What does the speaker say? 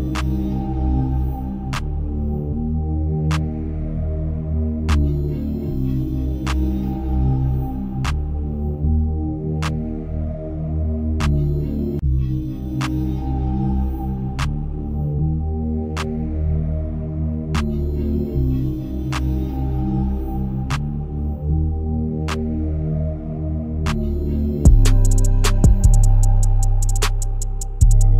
(no speech)